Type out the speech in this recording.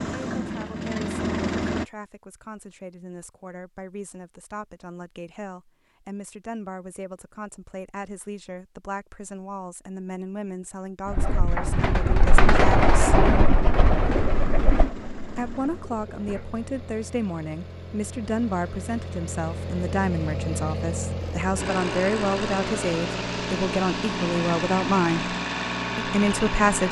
Vehicle traveled very slowly. Traffic was concentrated in this quarter by reason of the stoppage on Ludgate Hill, and Mr. Dunbar was able to contemplate at his leisure the black prison walls and the men and women selling dogs' collars and looking distant shadows. At 1 o'clock on the appointed Thursday morning, Mr. Dunbar presented himself in the diamond merchant's office. The house got on very well without his aid. It will get on equally well without mine. And into a passage